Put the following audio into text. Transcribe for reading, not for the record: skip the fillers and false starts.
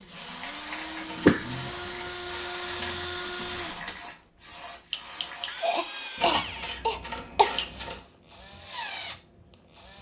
(no speech)